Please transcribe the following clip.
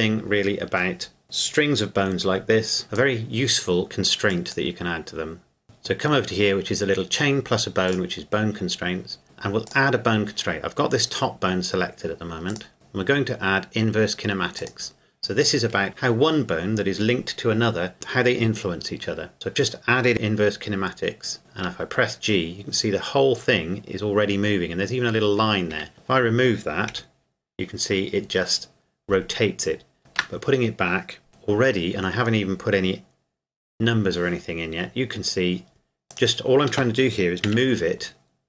thing really about strings of bones like this, a very useful constraint that you can add to them. So come over to here, which is a little chain plus a bone, which is bone constraints, and we'll add a bone constraint. I've got this top bone selected at the moment, and we're going to add inverse kinematics. So this is about how one bone that is linked to another, how they influence each other. So I've just added inverse kinematics, and if I press G, you can see the whole thing is already moving, and there's even a little line there. If I remove that, you can see it just rotates it. But putting it back already, and I haven't even put any numbers or anything in yet, you can see just all I'm trying to do here is move it